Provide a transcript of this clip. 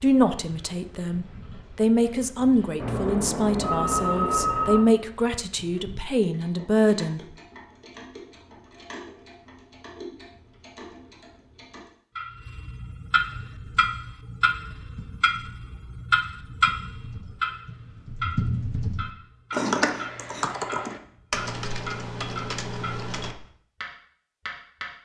Do not imitate them. They make us ungrateful in spite of ourselves. They make gratitude a pain and a burden.